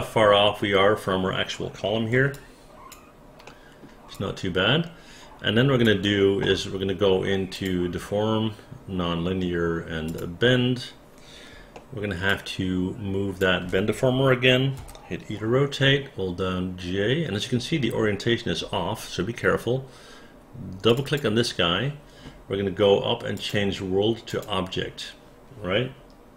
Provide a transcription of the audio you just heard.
far off we are from our actual column here. It's not too bad. And then what we're going to do is we're going to go into deform, nonlinear, and bend. We're going to have to move that bend deformer again. Hit E to rotate, hold down J, and as you can see the orientation is off, so be careful. Double click on this guy. We're going to go up and change world to object, right?